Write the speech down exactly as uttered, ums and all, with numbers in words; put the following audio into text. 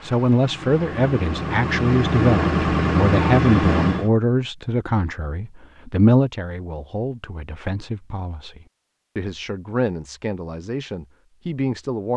So unless further evidence actually is developed, or the heaven-born orders to the contrary, the military will hold to a defensive policy. To his chagrin and scandalization, he being still a war